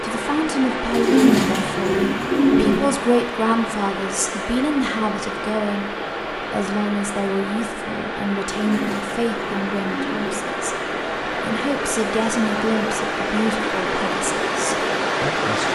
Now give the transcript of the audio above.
to the fountain of Pyrene, therefore, people's great-grandfathers had been in the habit of going, as long as they were youthful and retaining their faith in winged horses, in hopes of getting a glimpse of the beautiful Pegasus.